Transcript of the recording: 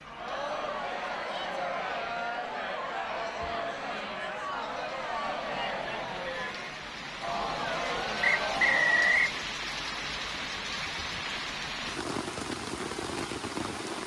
(no speech)